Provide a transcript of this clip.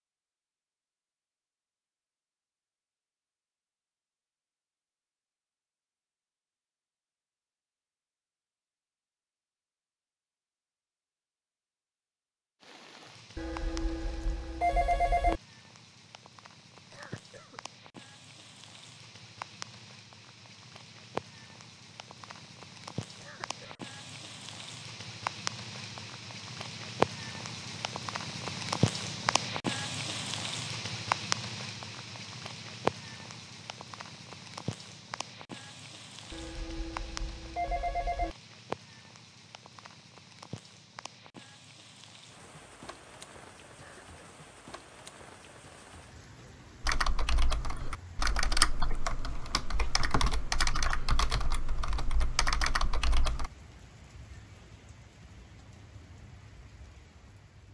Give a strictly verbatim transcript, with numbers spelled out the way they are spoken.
(no speech)